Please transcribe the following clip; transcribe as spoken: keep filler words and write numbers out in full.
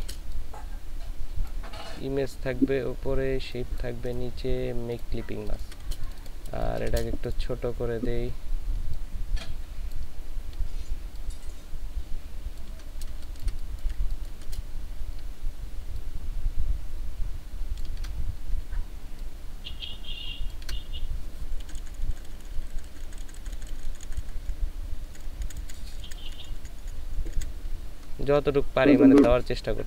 Image থাকবে উপরে, shape থাকবে নিচে, মেক ক্লিপিং মাস্ক। আর এটাকে একটু ছোট করে দেই, যতটুকু পারি মানে দেওয়ার চেষ্টা করি।